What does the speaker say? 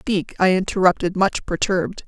speak, I interrupted, much perturbed.